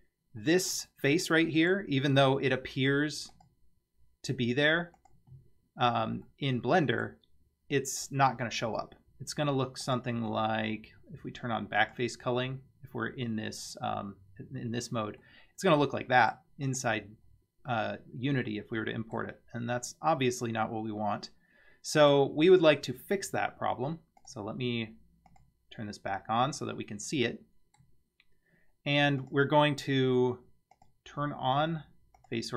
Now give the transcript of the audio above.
this face right here, even though it appears to be there in Blender, it's not going to show up. It's going to look something like, if we turn on backface culling, if we're in this mode, it's going to look like that inside Unity if we were to import it. And that's obviously not what we want. So we would like to fix that problem. So let me turn this back on so that we can see it. And we're going to turn on face